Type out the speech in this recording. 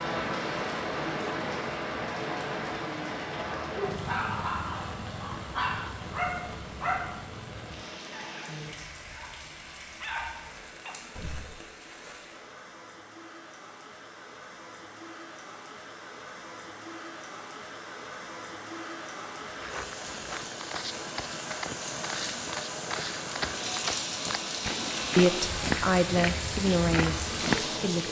idler ignoramus